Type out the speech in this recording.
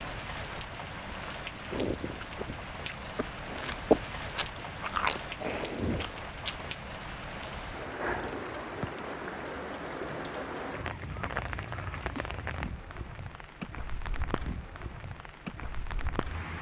(no speech)